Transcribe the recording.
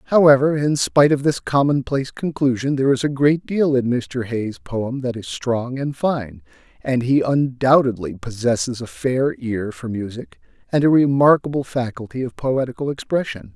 However, in spite of this commonplace conclusion, there is a great deal in Mr. Hay's poem that is strong and fine, and he undoubtedly possesses a fair ear for music and a remarkable faculty of poetical expression.